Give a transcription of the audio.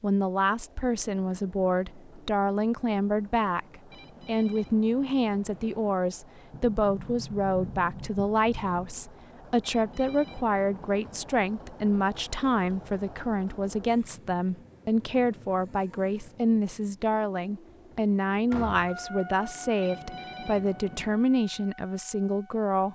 When the last person was aboard, Darling clambered back, and with new hands at the oars the boat was rowed back to the lighthouse, a trip that required great strength and much time, for the current was against them, and cared for by Grace and Mrs. Darling, and 9 lives were thus saved by the determination of a single girl.